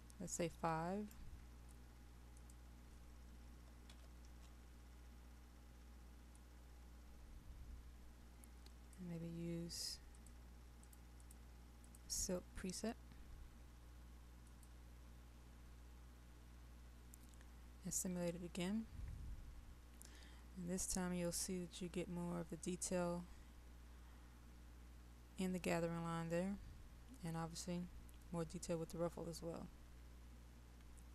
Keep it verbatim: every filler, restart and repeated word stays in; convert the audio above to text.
let's say five. And maybe use silk preset. And simulate it again. And this time you'll see that you get more of the detail in the gathering line there, and obviously more detail with the ruffle as well.